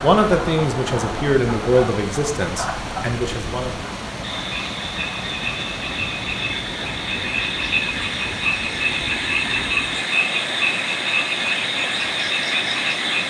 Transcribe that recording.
One of the things which has appeared in the world of existence, and which is one of